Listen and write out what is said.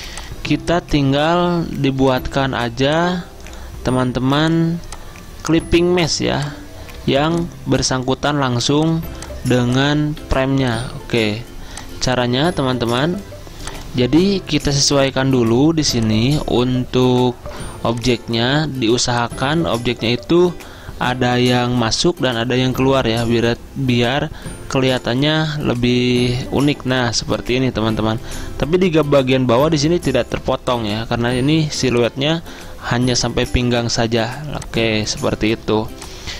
Kita tinggal dibuatkan aja teman-teman clipping mesh ya, yang bersangkutan langsung dengan frame-nya. Oke, caranya teman-teman, jadi kita sesuaikan dulu di sini untuk objeknya, diusahakan objeknya itu ada yang masuk dan ada yang keluar ya, biar kelihatannya lebih unik. Nah, seperti ini teman-teman. Tapi di bagian bawah di sini tidak terpotong ya, karena ini siluetnya hanya sampai pinggang saja. Oke, seperti itu.